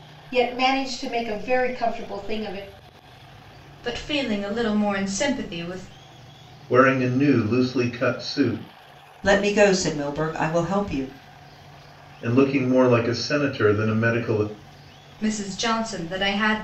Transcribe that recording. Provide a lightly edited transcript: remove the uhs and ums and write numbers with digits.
yet managed to make a very comfortable thing of it. But feeling a little more in sympathy with... Wearing a new, loosely cut suit. Let me go, said Milburgh. I will help you. And looking more like a senator than a medical... Mrs. Johnson, that I had